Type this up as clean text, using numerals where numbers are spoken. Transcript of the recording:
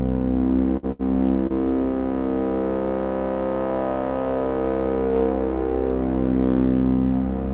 (no speech)